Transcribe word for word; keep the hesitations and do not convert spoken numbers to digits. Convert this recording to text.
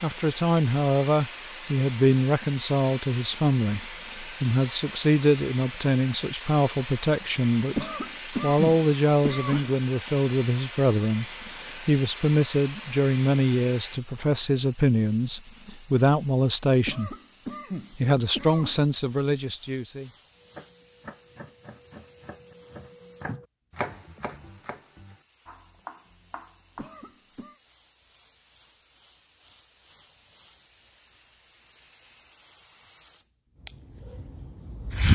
After a time, however, he had been reconciled to his family, and had succeeded in obtaining such powerful protection that, while all the jails of England were filled with his brethren, he was permitted during many years to profess his opinions without molestation. He had a strong sense of religious duty,